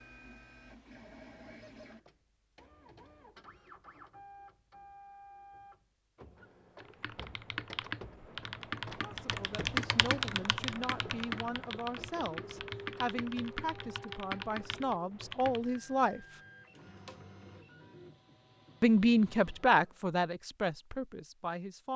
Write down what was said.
That this nobleman should not be one of ourselves, having been practised upon by snobs all his life, having been kept back for that express purpose by his father.